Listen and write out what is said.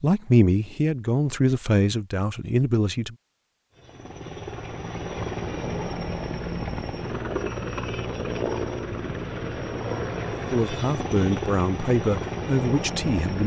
Like Mimi, he had gone through the phase of doubt and inability to full of half-burned brown paper over which tea had been